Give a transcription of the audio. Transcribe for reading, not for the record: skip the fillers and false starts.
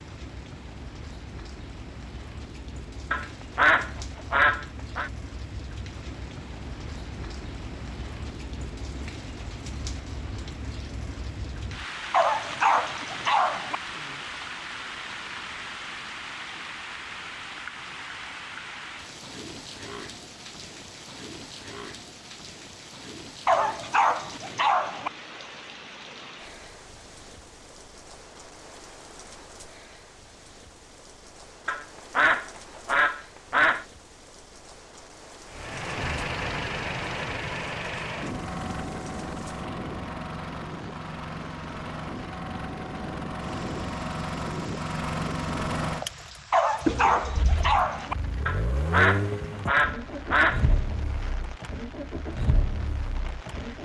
(no speech)